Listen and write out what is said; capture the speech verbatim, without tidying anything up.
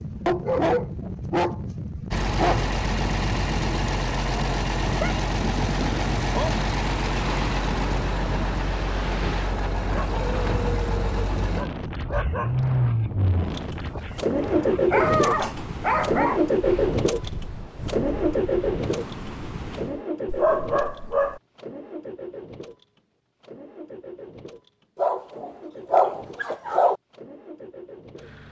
(no speech)